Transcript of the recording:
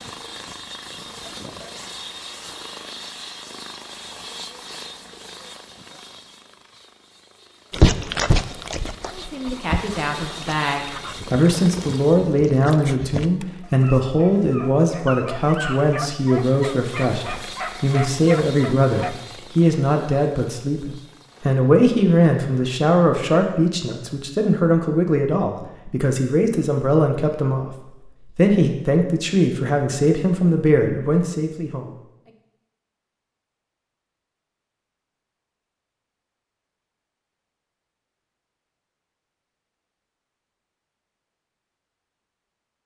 The cat is out of the bag. Ever since the Lord lay down in the tomb, and behold, it was but a couch whence he arose refreshed. You may say of every brother, he is not dead but sleeping. And away he ran from the shower of sharp beech nuts, which didn't hurt Uncle Wiggily at all, because he raised his umbrella and kept them off. Then he thanked the tree for having saved him from the bear and went safely home.